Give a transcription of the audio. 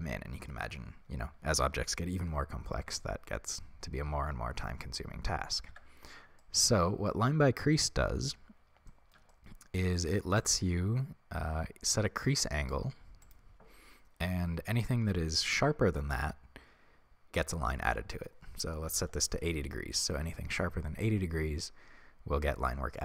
in, and you can imagine, you know, as objects get even more complex, that gets to be a more and more time-consuming task. So what line by crease does is it lets you set a crease angle, and anything that is sharper than that gets a line added to it. So let's set this to 80 degrees. So anything sharper than 80 degrees will get line work